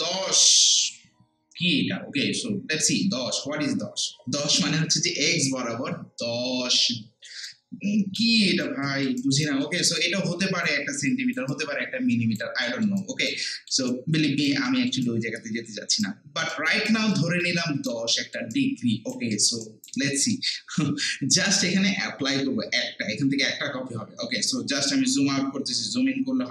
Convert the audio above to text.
10 কি এটা okay so let's see 10 what is 10 মানে হচ্ছে যে x বরাবর 10 কি এটা ভাই বুঝি না ওকে সো এটা হতে পারে একটা সেন্টিমিটার হতে পারে একটা millimetre I don't know okay so believe me আমি অ্যাকচুয়ালি ওই জায়গাতে যেতে যাচ্ছি না বাট রাইট নাও ধরে নিলাম 10 একটা degree okay so let's see just এখানে অ্যাপ্লাই করব একটা এখান থেকে একটা কপি হবে ওকে সো জাস্ট আমি জুম আউট করতেছি জুম ইন করলে